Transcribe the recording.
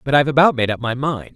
but I've about made up my mind.